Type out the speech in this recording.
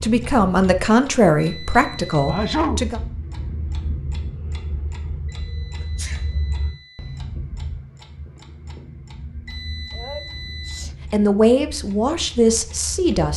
To become, on the contrary, practical, and the waves wash this sea dust